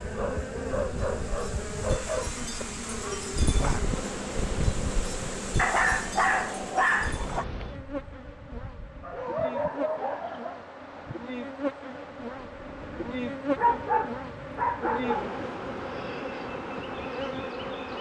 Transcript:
(no speech)